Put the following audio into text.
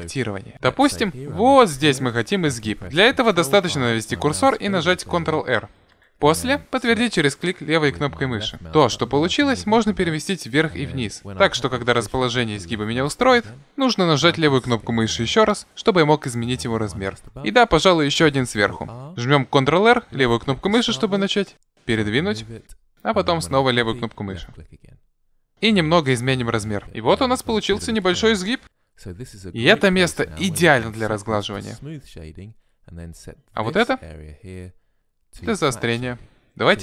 Допустим, вот здесь мы хотим изгиб. Для этого достаточно навести курсор и нажать Ctrl-R. После подтвердить через клик левой кнопкой мыши. То, что получилось, можно переместить вверх и вниз. Так что, когда расположение изгиба меня устроит, нужно нажать левую кнопку мыши еще раз, чтобы я мог изменить его размер. И да, пожалуй, еще один сверху. Жмем Ctrl-R, левую кнопку мыши, чтобы начать, передвинуть, а потом снова левую кнопку мыши. И немного изменим размер. И вот у нас получился небольшой изгиб. И это место идеально для разглаживания. А вот это для заострения. Давайте